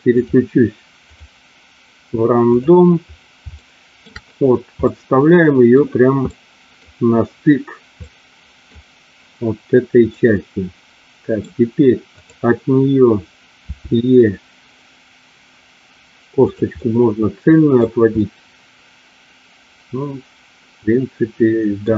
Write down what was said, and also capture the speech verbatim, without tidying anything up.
переключусь в рандом. Вот, подставляем ее прямо на стык вот этой части. Так, теперь от нее Е косточку можно цельную отводить. Ну, в принципе, да.